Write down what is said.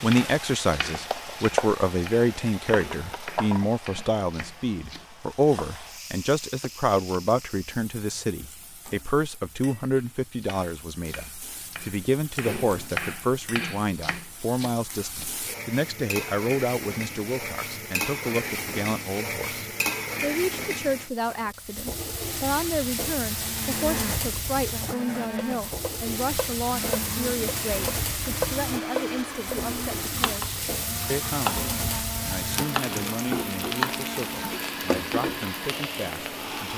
When the exercises, which were of a very tame character, being more for style than speed, were over, and just as the crowd were about to return to the city, a purse of $250 was made up, to be given to the horse that could first reach Wyandotte, 4 miles distant. The next day I rode out with Mr. Wilcox and took a look at the gallant old horse. They reached the church without accident, but on their return the horses took fright when going down a hill and rushed along at a furious rate, which threatened every instant to upset the carriage. They accommodated, and I soon had them running in a beautiful circle, and I dropped them thick and fast